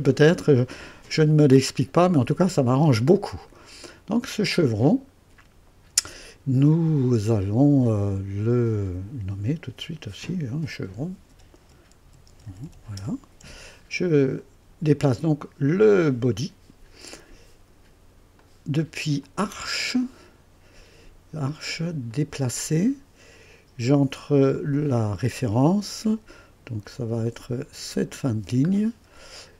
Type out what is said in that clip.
Peut-être, je ne me l'explique pas, mais en tout cas, ça m'arrange beaucoup. Donc ce chevron, nous allons le nommer tout de suite aussi, hein, chevron. Voilà. Je déplace donc le body depuis arche déplacée. J'entre la référence, donc ça va être cette fin de ligne,